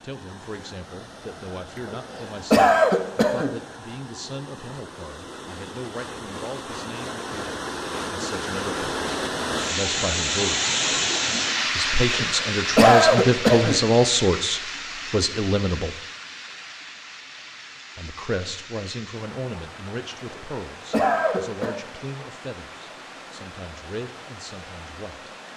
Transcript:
Tell them, for example, that though I fear not for myself, but that being the son of Hamilcar, I had no right to involve his name in such an enterprise, unless by his voice. His patience under trials and difficulties of all sorts was illimitable. On the crest, rising from an ornament enriched with pearls, was a large plume of feathers, sometimes red and sometimes white,